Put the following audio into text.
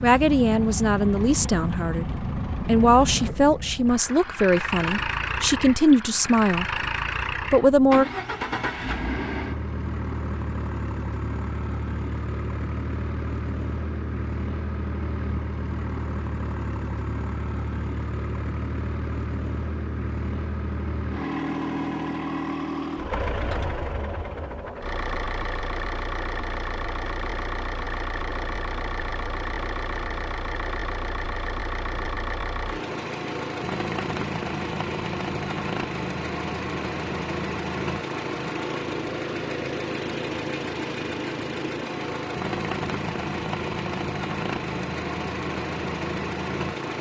Raggedy Ann was not in the least downhearted, and while she felt she must look very funny, she continued to smile, but with a more